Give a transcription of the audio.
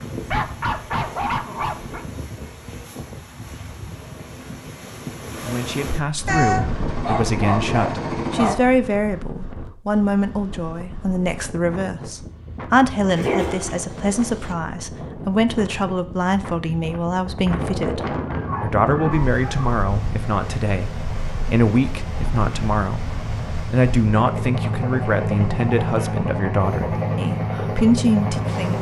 When she had passed through, it was again shut. She's very variable. One moment all joy, and the next the reverse. Aunt Helen had this as a pleasant surprise, and went to the trouble of blindfolding me while I was being fitted. Your daughter will be married tomorrow, if not today. In a week, if not tomorrow. And I do not think you can regret the intended husband of your daughter. Pinching, tickling,